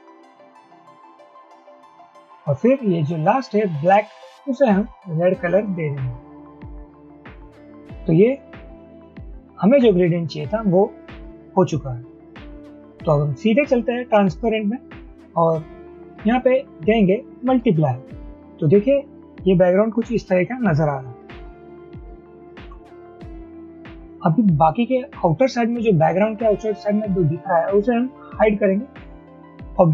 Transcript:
और फिर ये जो लास्ट है ब्लैक, उसे हम रेड कलर दे देंगे। तो ये हमें जो ग्रेडियंट चाहिए था वो हो चुका है। तो अब हम सीधे चलते हैं ट्रांसपेरेंट में और यहाँ पे देंगे मल्टीप्लाई। तो देखिए ये बैकग्राउंड कुछ इस तरह का नजर आ रहा है। अभी बाकी के आउटर साइड में जो बैकग्राउंड के आउटर साइड में जो दिख रहा है उसे हम हाइड करेंगे